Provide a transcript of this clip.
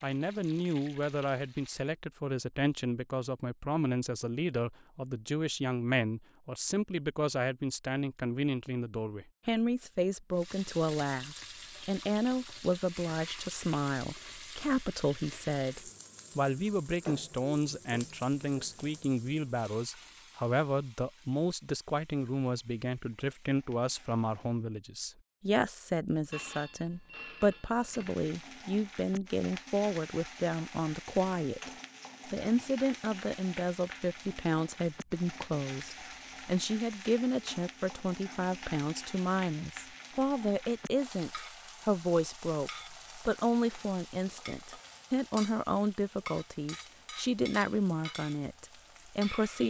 I never knew whether I had been selected for his attention because of my prominence as a leader of the Jewish young men, or simply because I had been standing conveniently in the doorway. Henry's face broke into a laugh, and Anna was obliged to smile. "Capital," he said. While we were breaking stones and trundling squeaking wheelbarrows, however, the most disquieting rumors began to drift in to us from our home villages. "Yes," said Mrs. Sutton, "but possibly you've been getting forward with them on the quiet." The incident of the embezzled £50 had been closed, and she had given a check for £25 to Minos. "Father, it isn't," her voice broke, but only for an instant. Intent on her own difficulties, she did not remark on it, and proceeded